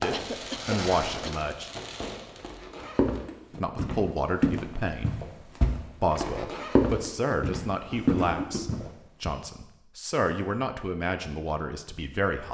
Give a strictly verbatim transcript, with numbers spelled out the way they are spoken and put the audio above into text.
it and wash it much. Not with cold water to give it pain. Boswell. But sir, does not heat relax? Johnson. Sir, you are not to imagine the water is to be very hot.